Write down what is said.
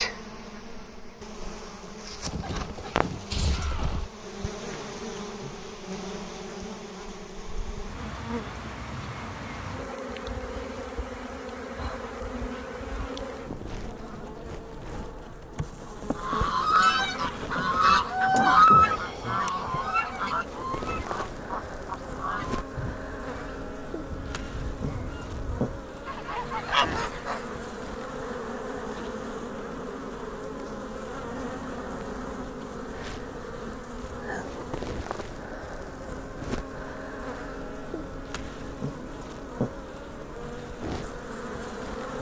(no speech)